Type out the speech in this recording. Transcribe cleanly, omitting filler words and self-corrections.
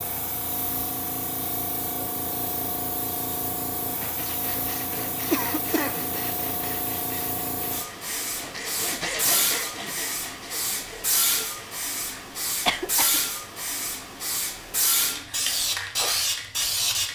(no speech)